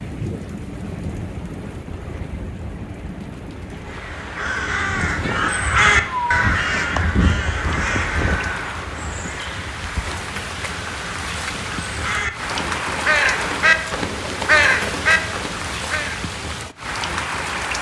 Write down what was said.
(no speech)